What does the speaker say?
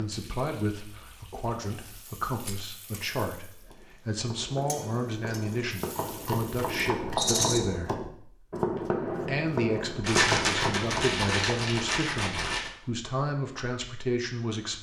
and supplied with a quadrant, a compass, a chart, and some small arms and ammunition from a Dutch ship that lay there. And the expedition was conducted by the Belarus fishermen, whose time of transportation was expired.